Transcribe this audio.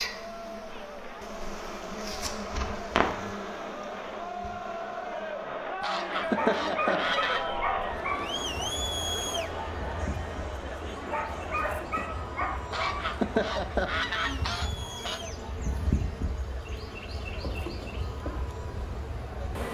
(no speech)